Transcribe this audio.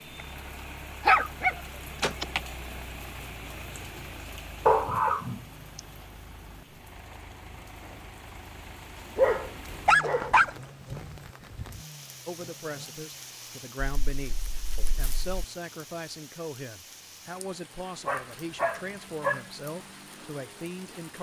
Over the precipice to the ground beneath, and self-sacrificing Kohen. How was it possible that he should transform himself to a fiend incarnate?